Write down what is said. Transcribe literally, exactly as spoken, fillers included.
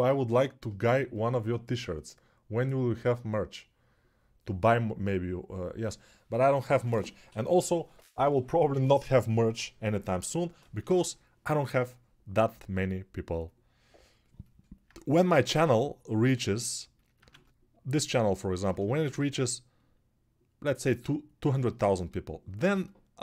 I would like to buy one of your t-shirts. When will you have merch? To buy maybe, uh, yes, but I don't have merch. And also, I will probably not have merch anytime soon because I don't have that many people. When my channel reaches, this channel for example, when it reaches, let's say two hundred thousand people, then